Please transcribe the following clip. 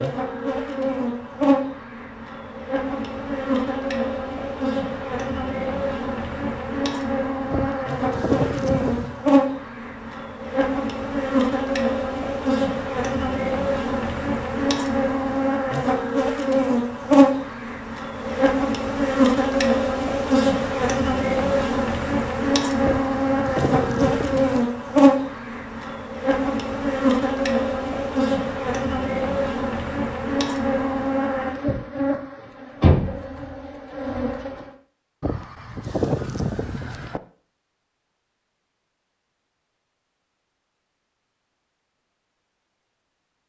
(no speech)